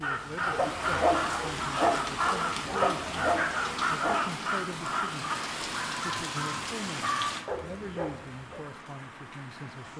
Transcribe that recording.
Never used in correspondence with him since his